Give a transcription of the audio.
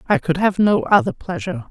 I could have no other pleasure.